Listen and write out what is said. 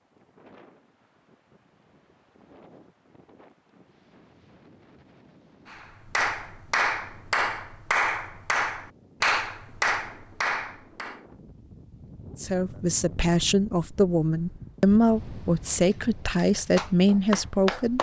So with the passion of the woman. Emma would sacred ties that man has broken.